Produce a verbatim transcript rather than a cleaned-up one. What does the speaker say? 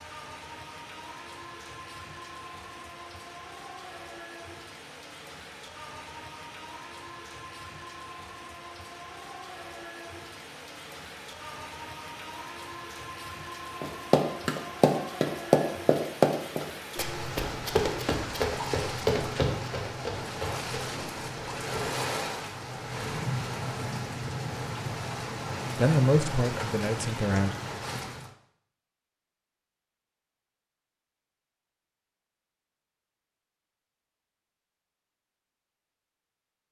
Then the most part of the night sink around.